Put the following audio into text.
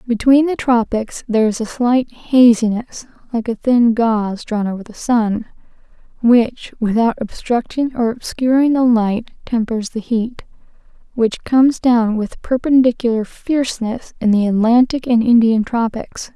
Between the tropics there is a slight haziness, like a thin gauze drawn over the sun, which, without obstructing or obscuring the light, tempers the heat, which comes down with perpendicular fierceness in the Atlantic and Indian tropics.